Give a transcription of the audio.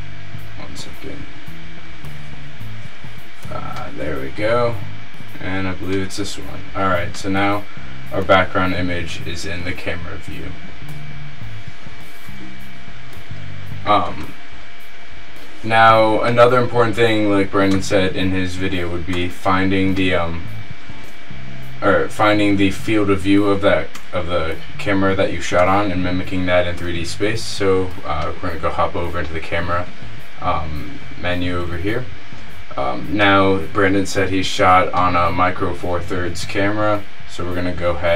1 second. There we go. And I believe it's this one. Alright, so now our background image is in the camera view. Now another important thing, like Brandon said in his video, would be finding the field of view of the camera that you shot on and mimicking that in 3D space. So we're going to go hop over into the camera menu over here. Now Brandon said he shot on a Micro Four Thirds camera, so we're going to go ahead